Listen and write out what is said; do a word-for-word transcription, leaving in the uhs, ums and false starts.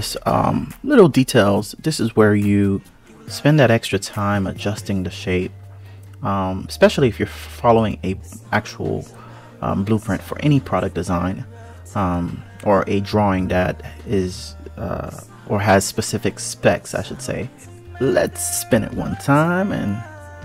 Um, little details. This is where you spend that extra time adjusting the shape, um, especially if you're following a actual um, blueprint for any product design, um, or a drawing that is uh, or has specific specs, I should say. Let's spin it one time and